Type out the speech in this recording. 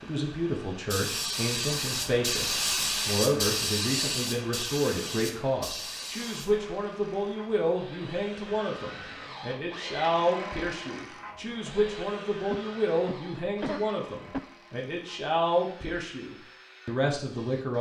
It was a beautiful church, ancient and spacious. Moreover, it had recently been restored at great cost. Choose which horn of the bull you will, you hang to one of them, and it shall pierce you. Choose which horn of the bull you will, you hang to one of them, and it shall pierce you. The rest of the liquor